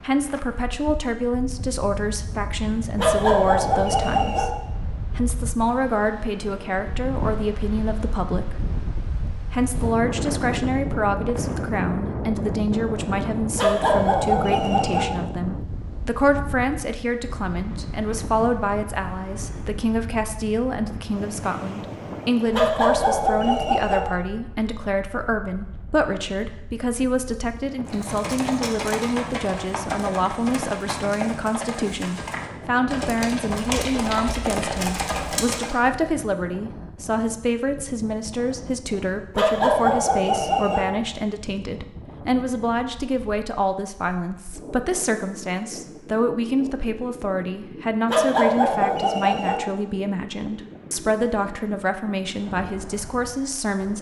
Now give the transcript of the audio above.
hence the perpetual turbulence, disorders, factions, and civil wars of those times. Hence the small regard paid to a character or the opinion of the public. Hence the large discretionary prerogatives of the crown, and the danger which might have ensued from the too great limitation of them. The court of France adhered to Clement, and was followed by its allies, the King of Castile and the King of Scotland. England, of course, was thrown into the other party, and declared for Urban. But Richard, because he was detected in consulting and deliberating with the judges on the lawfulness of restoring the Constitution, found his barons immediately in arms against him, was deprived of his liberty, saw his favorites, his ministers, his tutor, butchered before his face, or banished and detainted, and was obliged to give way to all this violence. But this circumstance, though it weakened the papal authority, had not so great an effect as might naturally be imagined. Spread the doctrine of Reformation by his discourses, sermons,